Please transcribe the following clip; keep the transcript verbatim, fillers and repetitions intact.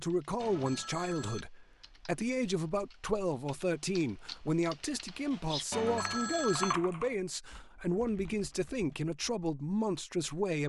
to recall one's childhood. At the age of about twelve or thirteen, when the artistic impulse so often goes into abeyance and one begins to think in a troubled, monstrous way